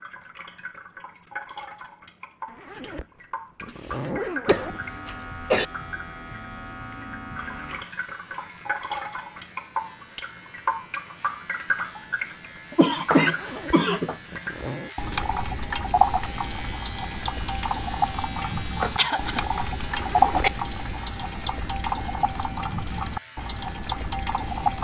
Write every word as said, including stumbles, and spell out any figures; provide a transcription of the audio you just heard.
(no speech)